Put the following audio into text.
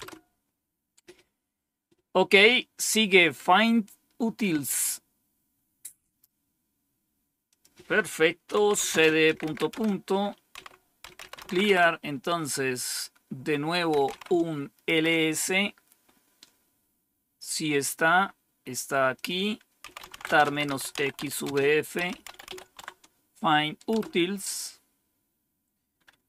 Ok, sigue Find Utils. Perfecto, cd ... clear, entonces de nuevo un ls, si está aquí, tar-x sub f, find utils,